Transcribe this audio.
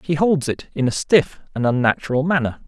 He holds it in a stiff and unnatural manner.